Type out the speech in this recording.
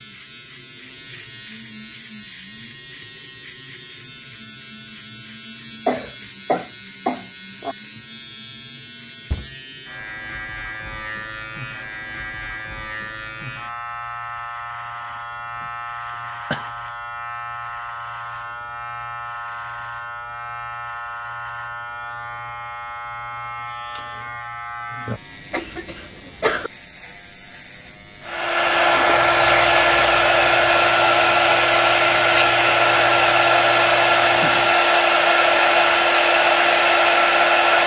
(no speech)